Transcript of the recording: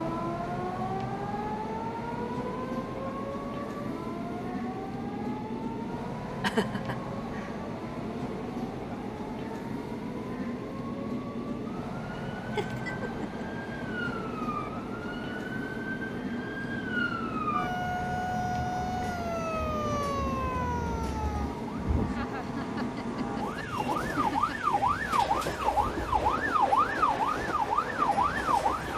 (no speech)